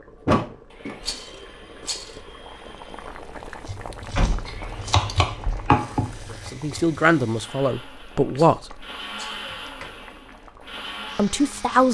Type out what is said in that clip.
Something still grander must follow. But what? 2000